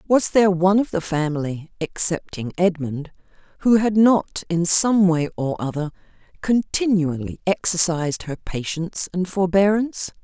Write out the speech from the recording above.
Was there one of the family, excepting Edmund, who had not, in some way or other, continually exercised her patience and forbearance?